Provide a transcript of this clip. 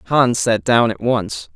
Hans sat down at once.